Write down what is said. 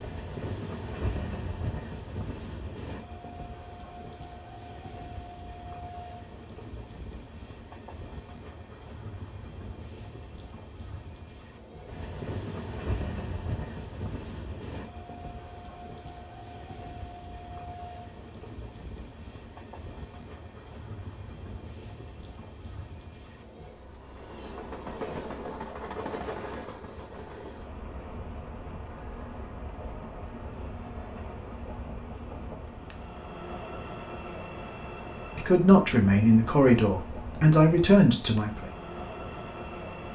I could not remain in the corridor, and I returned to my place.